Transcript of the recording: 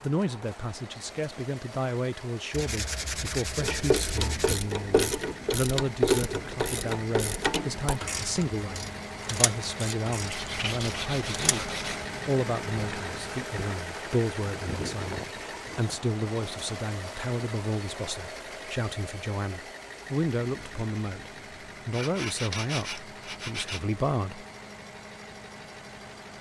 The noise of their passage had scarce begun to die away towards Shoreby before fresh hoofs came in their wake, and another deserter clattered down the road, this time a single rider, and by his splendid armour and ran a tide of wood. All about the moathouse, feet were running, doors were open and silent, and still the voice of Sir Daniel towered above all this bustle, shouting for Joanna. The window looked upon the moat, and although it was so high up, it was heavily barred.